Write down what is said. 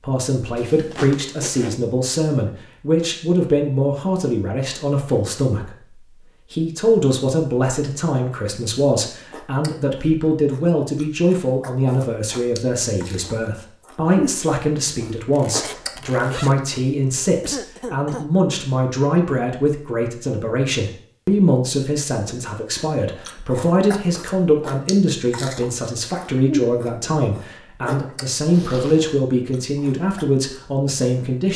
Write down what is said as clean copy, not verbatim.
Parson Playford preached a seasonable sermon, which would have been more heartily relished on a full stomach. He told us what a blessed time Christmas was, and that people did well to be joyful on the anniversary of their Saviour's birth. I slackened speed at once, drank my tea in sips, and munched my dry bread with great deliberation. 3 months of his sentence have expired, provided his conduct and industry have been satisfactory during that time, and the same privilege will be continued afterwards on the same condition